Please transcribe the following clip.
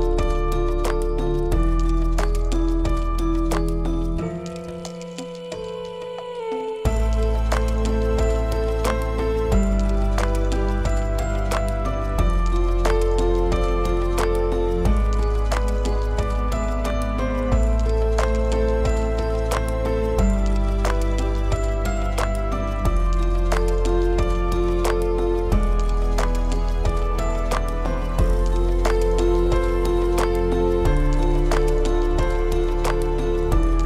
(no speech)